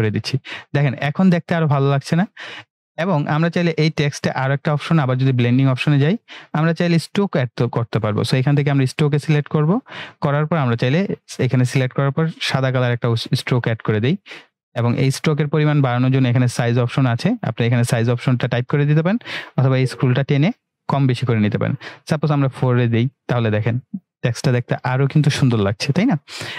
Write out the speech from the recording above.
করে দিচ্ছি। দেখেন এখন দেখতে আরো ভালো লাগছে না? এবং আমরা চাইলে এই টেক্সটে আরো একটা অপশন, আবার যদি ব্লেন্ডিং অপশনে যাই, আমরা চাইলে স্ট্রোক অ্যাড করতে পারবো। সো এখান থেকে আমরা স্ট্রোকে সিলেক্ট করব, করার পর আমরা চাইলে এখানে সিলেক্ট করার পর সাদা কালার একটা স্ট্রোক অ্যাড করে দেই। এবং এই স্ট্রোকের পরিমাণ বাড়ানোর জন্য এখানে সাইজ অপশন আছে, আপনি এখানে সাইজ অপশনটা টাইপ করে দিতে পারেন, অথবা এই স্ক্রলটা টেনে কম বেশি করে নিতে পারেন। সাপোজ আমরা 4 দিই, তাহলে দেখেন টেক্সটটা দেখতে আরো কিন্তু সুন্দর লাগছে, তাই না?